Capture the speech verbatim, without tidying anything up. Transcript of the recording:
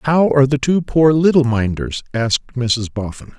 "How are the two poor little minders?" asked Missus Boffin.